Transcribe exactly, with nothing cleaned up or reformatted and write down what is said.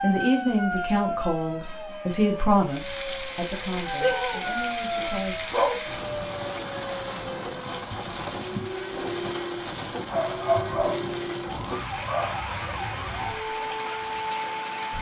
In the evening the Count called, as he had promised, at the convent, and Emily was surprised.